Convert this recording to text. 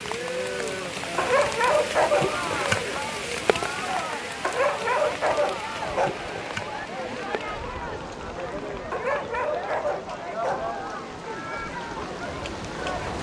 (no speech)